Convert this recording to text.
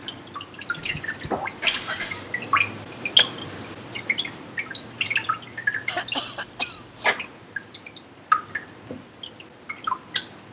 (no speech)